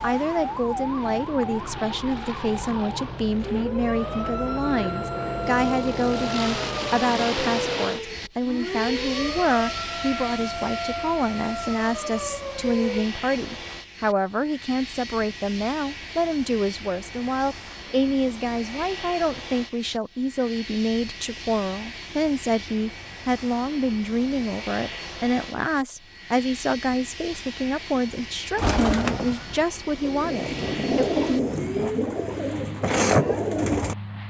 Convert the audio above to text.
Either that golden light or the expression of the face on which it beamed made Mary think of the lines Guy had to go to him about our passports, and when he found who we were, he brought his wife to call on us and asked us to an evening party. However, he can't separate them now. Let him do his worst, and while Amy is Guy's wife, I don't think we shall easily be made to quarrel." Ken said he had long been dreaming over it, and at last, as he saw Guy's face looking upwards, it struck him that it was just what he wanted.